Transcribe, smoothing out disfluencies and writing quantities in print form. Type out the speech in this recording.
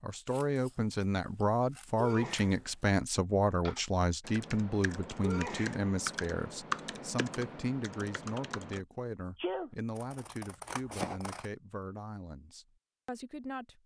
Our story opens in that broad, far-reaching expanse of water which lies deep and blue between the two hemispheres, some 15 degrees north of the equator, in the latitude of Cuba and the Cape Verde Islands. Because you could not